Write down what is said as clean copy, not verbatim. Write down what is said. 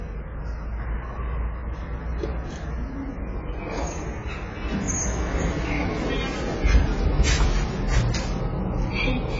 (no speech)